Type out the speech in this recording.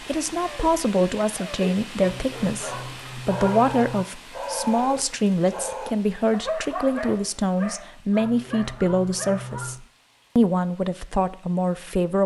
It is not possible to ascertain their thickness, but the water of small streamlets can be heard trickling through the stones many feet below the surface. Anyone would have thought a more favorable